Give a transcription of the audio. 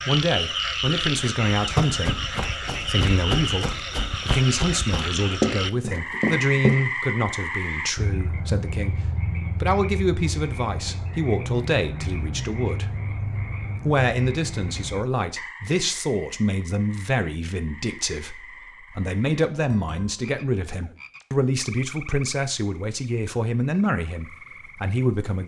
One day, when the prince was going out hunting, thinking no evil, the king's huntsman was ordered to go with him. The dream could not have been true, said the king, but I will give you a piece of advice. He walked all day till he reached a wood, where in the distance he saw a light. This thought made them very vindictive, and they made up their minds to get rid of him. He released a beautiful princess who would wait a year for him and then marry him, and he would become a